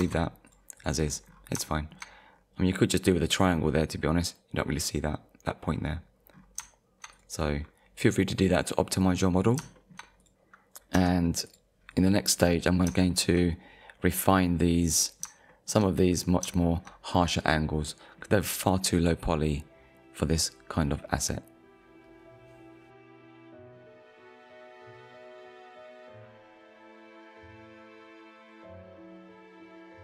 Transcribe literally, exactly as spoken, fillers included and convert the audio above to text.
leave that as is. It's fine. I mean, you could just do it with a triangle there, to be honest. You don't really see that, that point there. So feel free to do that to optimize your model. And in the next stage, I'm going to refine these, some of these much more harsher angles, because they're far too low poly for this kind of asset.